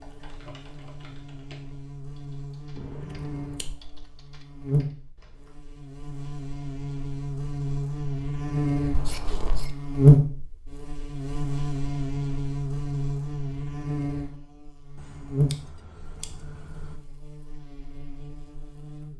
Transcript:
(no speech)